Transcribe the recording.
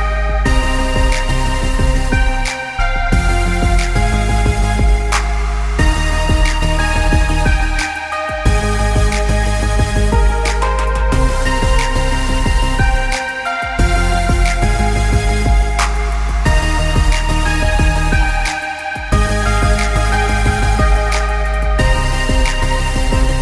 (no speech)